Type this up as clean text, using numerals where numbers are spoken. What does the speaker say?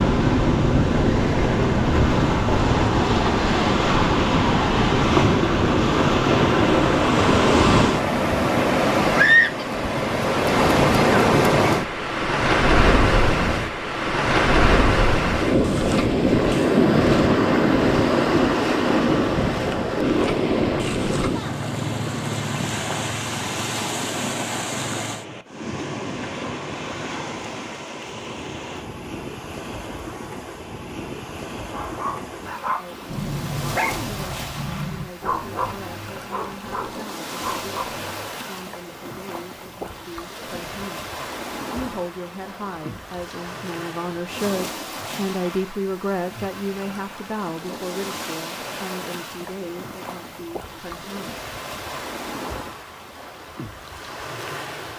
Hold your head high, as a man of honor should, and I deeply regret that you may have to bow before ridicule, and in a few days it might be unheard.